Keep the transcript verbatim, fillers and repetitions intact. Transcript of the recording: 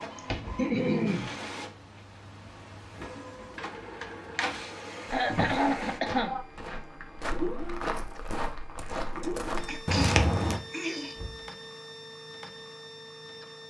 (no speech)